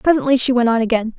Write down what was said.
Presently she went on again.